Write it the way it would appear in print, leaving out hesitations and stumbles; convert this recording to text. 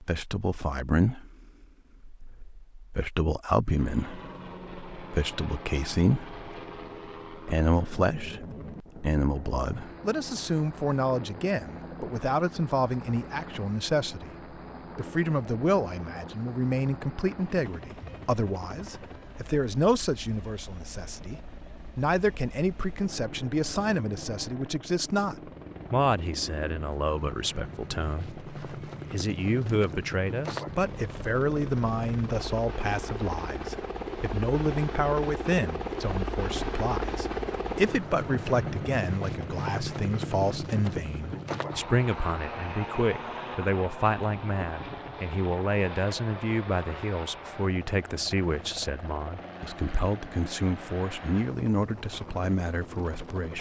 vegetable fibrin, vegetable albumin, vegetable casein, animal flesh, animal blood. Let us assume foreknowledge again, but without its involving any actual necessity. The freedom of the will, I imagine, will remain in complete integrity. Otherwise, if there is no such universal necessity, neither can any preconception be a sign of a necessity which exists not. Maud, he said in a low but respectful tone, is it you who have betrayed us? But if verily the mind thus all passive lies, if no living power within its own force supplies, if it but reflect again like a glass things false and vain, spring upon it and be quick, for they will fight like mad, and he will lay a dozen of you by the heels before you take the sea witch, said Maud. Was compelled to consume force merely in order to supply matter for respiration.